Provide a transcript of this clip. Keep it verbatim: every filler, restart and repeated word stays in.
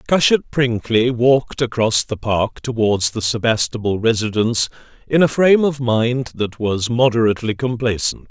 Cushat Brinkley walked across the park towards the Sebastopol residence in a frame of mind that was moderately complacent.